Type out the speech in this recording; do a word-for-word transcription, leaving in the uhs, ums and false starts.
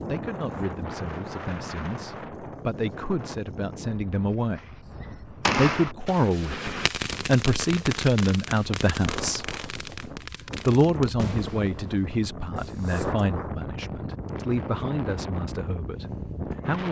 They could not rid themselves of their sins, but they could set about sending them away. They could quarrel with them and proceed to turn them out of the house. The Lord was on his way to do his part in their final banishment. Leave behind us, Master Herbert? How will